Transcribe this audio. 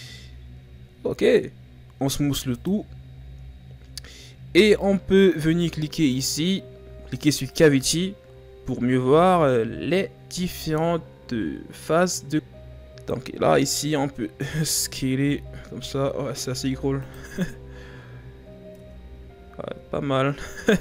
Ok, on smooth le tout. Et on peut venir cliquer ici, cliquer sur Cavity pour mieux voir les différentes phases de... Donc là, ici, on peut scaler comme ça. Ouais, c'est assez cool. Ouais, pas mal.